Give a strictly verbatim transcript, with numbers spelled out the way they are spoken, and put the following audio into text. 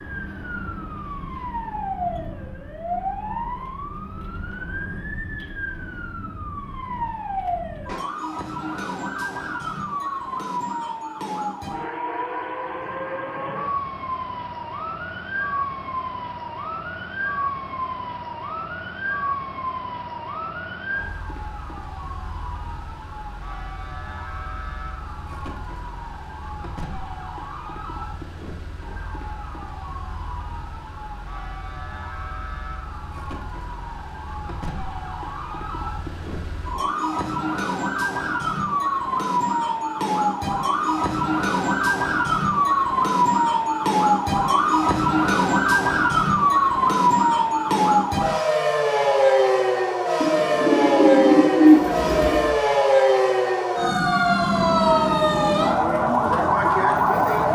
(no speech)